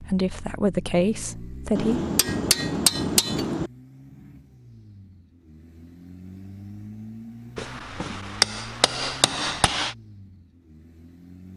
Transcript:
And if that were the case, said he,